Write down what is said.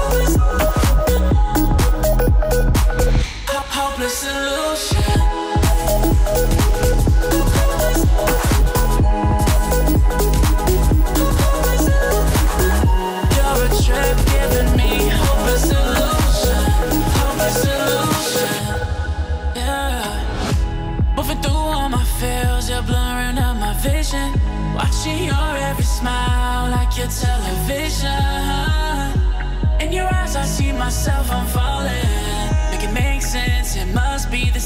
Watching your every smile like your television. In your eyes I see myself, I'm falling. Make it make sense, it must be the